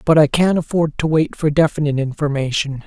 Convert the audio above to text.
but I can't afford to wait for definite information.